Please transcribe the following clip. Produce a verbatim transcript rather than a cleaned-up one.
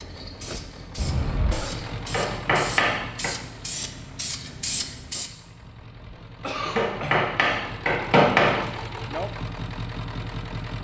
Nope.